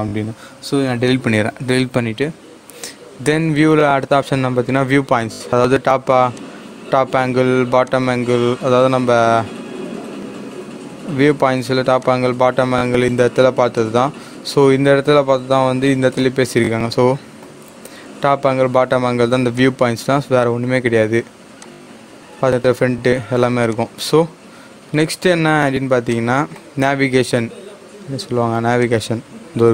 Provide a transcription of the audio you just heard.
அப்படின்னு. ஸோ நான் டெலிட் பண்ணிடுறேன். டெலிட் பண்ணிவிட்டு தென் வியூவில் அடுத்த ஆப்ஷன் நம்ம பார்த்திங்கன்னா வியூ பாயிண்ட்ஸ், அதாவது டாப் ஆங்கிள், பாட்டம் ஆங்கிள், அதாவது நம்ம view பாயிண்ட்ஸில் top angle, bottom angle இந்த இடத்துல பார்த்தது தான். ஸோ இந்த இடத்துல பார்த்து தான் வந்து இந்த இடத்துல பேசியிருக்காங்க. So top angle, bottom angle தான் இந்த வியூ பாயிண்ட்ஸ் தான், வேறு ஒன்றுமே கிடையாது. பார்த்துட்டு ஃப்ரண்ட்டு எல்லாமே இருக்கும். ஸோ நெக்ஸ்ட்டு என்ன அப்படின்னு பார்த்தீங்கன்னா நேவிகேஷன் சொல்லுவாங்க. நேவிகேஷன்